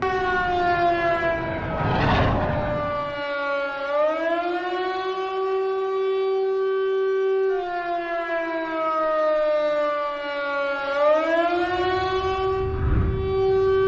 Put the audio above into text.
(no speech)